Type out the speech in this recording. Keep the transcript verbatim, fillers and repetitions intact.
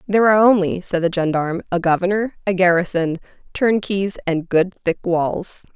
There are only, said the gendarme, a governor, a garrison, turnkeys, and good thick walls.